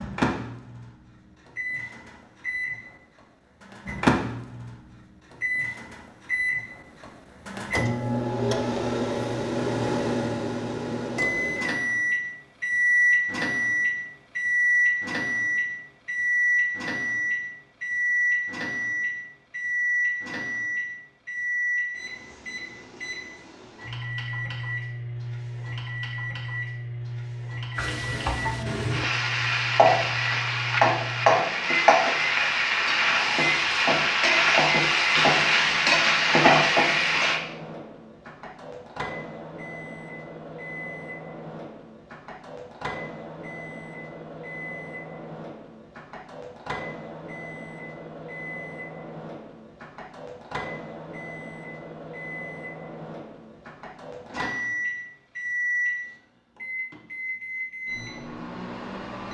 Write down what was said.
(no speech)